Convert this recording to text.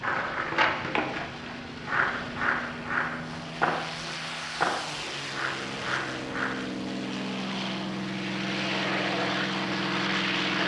(no speech)